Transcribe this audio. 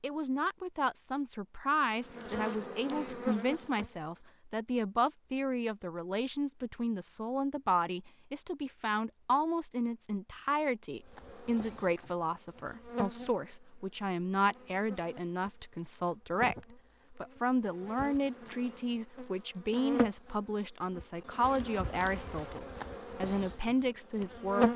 It was not without some surprise that I was able to convince myself that the above theory of the relations between the soul and the body is to be found almost in its entirety in the great philosopher, a source which I am not erudite enough to consult direct, but from the learned treatise which Bain has published on the psychology of Aristotle, as an appendix to his work